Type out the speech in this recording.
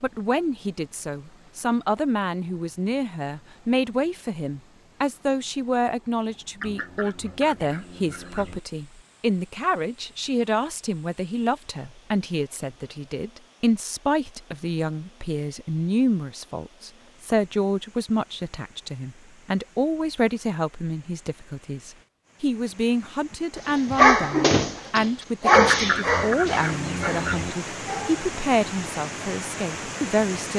But when he did so, some other man who was near her made way for him, as though she were acknowledged to be altogether his property. In the carriage she had asked him whether he loved her, and he had said that he did. In spite of the young peer's numerous faults, Sir George was much attached to him, and always ready to help him in his difficulties. He was being hunted and run down, and with the instinct of all animals that are hunted, he prepared himself for escape, very still